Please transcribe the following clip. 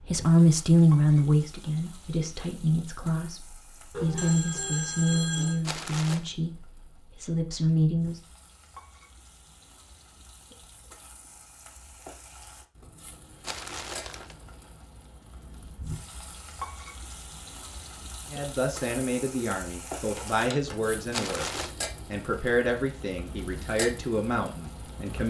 His arm is stealing around the waist again. It is tightening its clasp. He's bending his face nearer and nearer to the warm cheek. His lips are meeting those. He had thus animated the army, both by his words and works, and prepared everything. He retired to a mountain and